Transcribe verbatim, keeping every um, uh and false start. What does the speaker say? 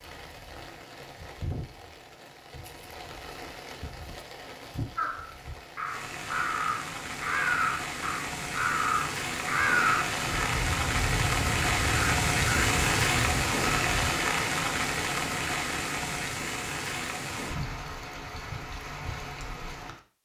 (no speech)